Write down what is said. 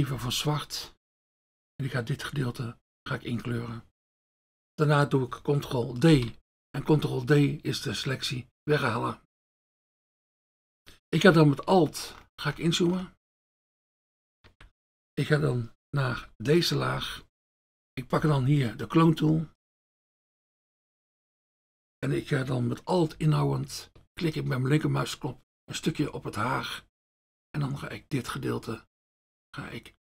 van zwart. En ik ga dit gedeelte inkleuren. Daarna doe ik Ctrl-D. En Ctrl-D is de selectie weghalen. Ik ga dan met Alt inzoomen. Ik ga dan naar deze laag. Ik pak dan hier de Clone Tool. En ik ga dan met Alt inhoudend, klik ik met mijn linkermuisknop een stukje op het haar. En dan ga ik dit gedeelte